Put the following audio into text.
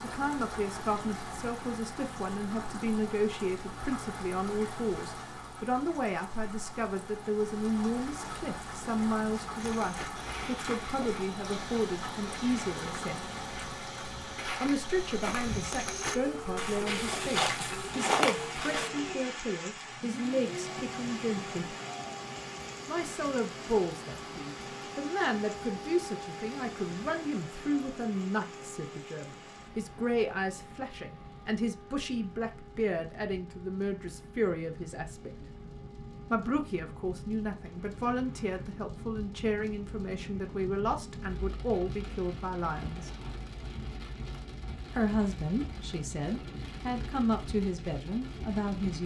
The Kyle-Lockyer escarpment itself was a stiff one and had to be negotiated principally on all fours, but on the way up I discovered that there was an enormous cliff some miles to the right, which would probably have afforded an easier ascent. On the stretcher behind the sacks, Bonaparte lay on his face, his head pressed into the artillery, his legs kicking gently. My soul of balls, that dude. The man that could do such a thing, I could run him through with a knife, said the German, his grey eyes flashing, and his bushy black beard adding to the murderous fury of his aspect. Mabruki, of course, knew nothing, but volunteered the helpful and cheering information that we were lost and would all be killed by lions. Her husband, she said, had come up to his bedroom about his